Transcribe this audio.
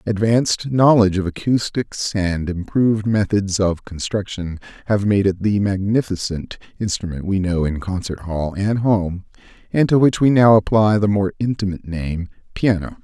Advanced knowledge of acoustics and improved methods of construction have made it the magnificent instrument we know in concert hall and home, and to which we now apply the more intimate name piano.